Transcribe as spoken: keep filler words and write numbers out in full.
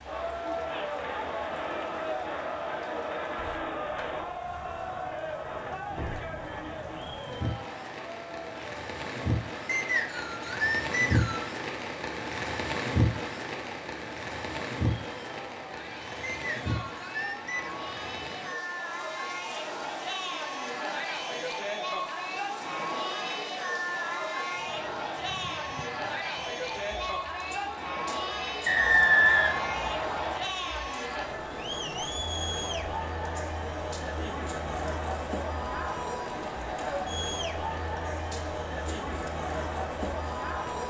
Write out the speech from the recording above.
(no speech)